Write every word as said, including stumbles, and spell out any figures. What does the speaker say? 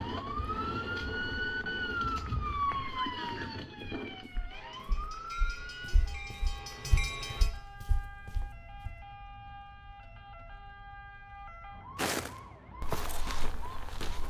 (no speech)